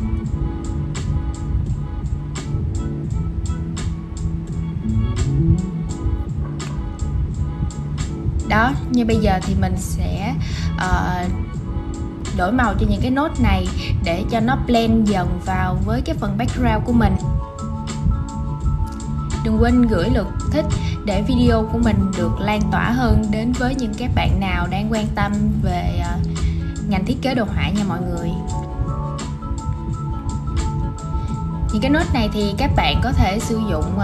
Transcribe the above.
Đó, như bây giờ thì mình sẽ đổi màu cho những cái nốt này để cho nó blend dần vào với cái phần background của mình. Đừng quên gửi lượt thích để video của mình được lan tỏa hơn đến với những các bạn nào đang quan tâm về ngành thiết kế đồ họa nha mọi người. Những cái nốt này thì các bạn có thể sử dụng